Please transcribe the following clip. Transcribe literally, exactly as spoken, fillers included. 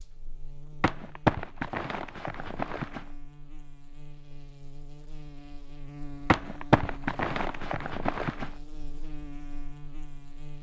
(no speech)